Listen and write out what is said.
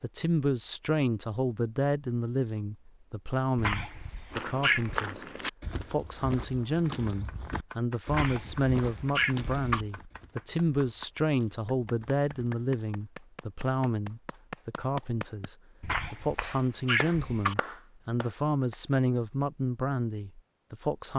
The timbers strain to hold the dead and the living, the ploughmen, the carpenters, the fox-hunting gentlemen, and the farmers smelling of mutton brandy. The timbers strain to hold the dead and the living, the ploughmen, the carpenters, the fox-hunting gentlemen, and the farmers smelling of mutton brandy. The fox